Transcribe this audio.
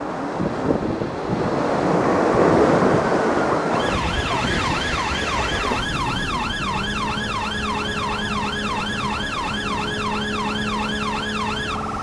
(no speech)